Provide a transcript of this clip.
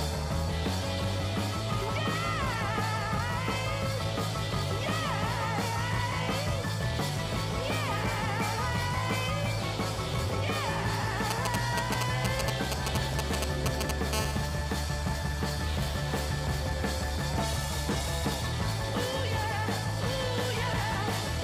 (no speech)